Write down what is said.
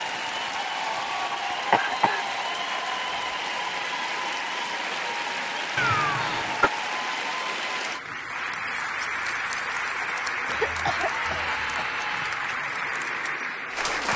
(no speech)